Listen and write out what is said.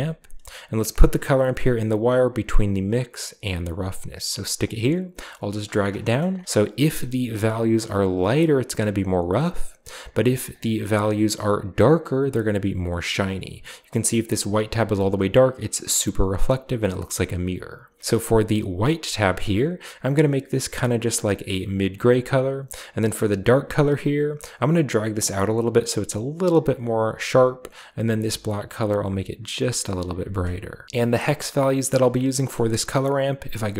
lamp. And let's put the color amp here in the wire between the mix and the roughness. So stick it here, I'll just drag it down. So if the values are lighter, it's going to be more rough. But if the values are darker, they're going to be more shiny. You can see if this white tab is all the way dark, it's super reflective and it looks like a mirror. So for the white tab here, I'm going to make this kind of just like a mid-gray color. And then for the dark color here, I'm going to drag this out a little bit so it's a little bit more sharp. And then this black color, I'll make it just a little bit brighter. And the hex values that I'll be using for this color amp, if I go